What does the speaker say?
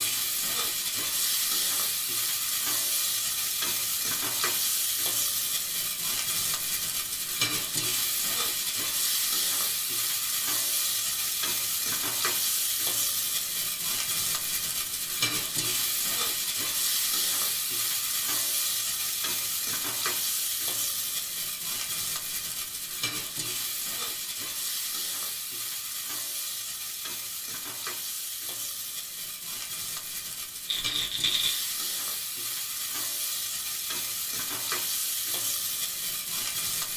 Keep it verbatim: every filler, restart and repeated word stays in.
(no speech)